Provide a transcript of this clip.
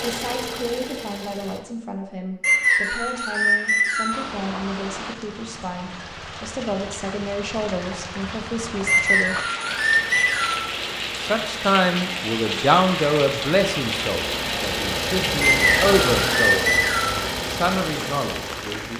The sight clearly defined by the lights in front of him, the pale hammering centered down on the base of the creature's spine, just above its secondary shoulders, and carefully squeezed the trigger. Such time will the down-goer bless his soul, that his Christian over soul, son of his knowledge, will be